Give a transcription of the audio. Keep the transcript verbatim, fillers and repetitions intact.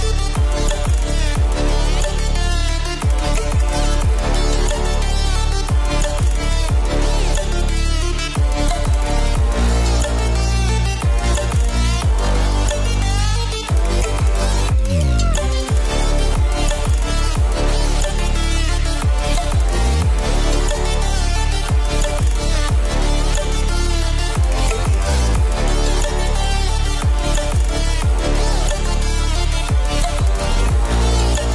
(no speech)